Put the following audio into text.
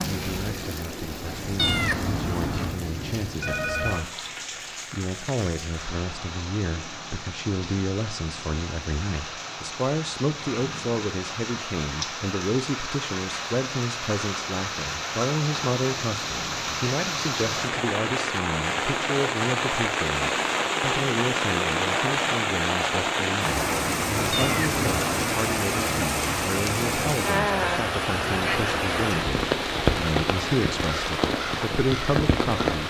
It would be nice to have things like these, since you weren't taking any chances at the start. You will tolerate her for the rest of the year, because she will do your lessons for you every night. The squire smote the oak floor with his heavy cane, and the rosy petitioners fled from his presence laughing. Following his modern costume, he might have suggested to the artist's mind a picture of one of the patrons, company real family and finished their rounds western night. And slightly apart, the party made a speech, wherein he apologized for sacrificing the Christian divinity, and, as he expressed it, for putting public property